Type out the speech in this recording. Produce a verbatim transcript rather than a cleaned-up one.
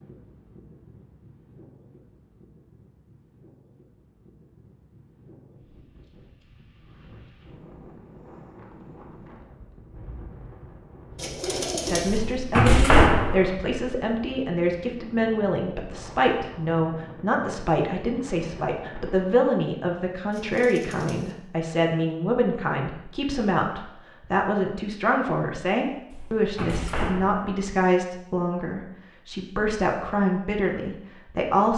Said Mistress Ebony, there's places empty and there's gifted men willing, but the spite, no, not the spite, I didn't say spite, but the villainy of the contrary kind, I said, meaning womankind, keeps him out. That wasn't too strong for her, say? Foolishness could not be disguised longer. She burst out crying bitterly. They all